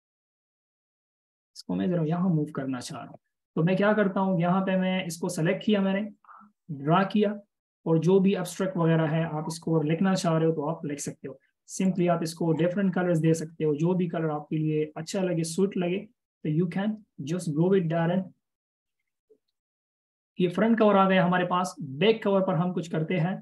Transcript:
इसको मैं जरा यहाँ मूव करना चाह रहा हूँ। तो मैं क्या करता हूँ, यहाँ पे मैं इसको सेलेक्ट किया, मैंने ड्रा किया, और जो भी एब्स्ट्रैक्ट वगैरह है आप इसको लिखना चाह रहे हो तो आप लिख सकते हो। सिंपली आप इसको डिफरेंट कलर्स दे सकते हो, जो भी कलर आपके लिए अच्छा लगे, सूट लगे, तो you can just go with that. ये फ्रंट कवर आ गया हमारे पास। बैक कवर पर हम कुछ करते हैं,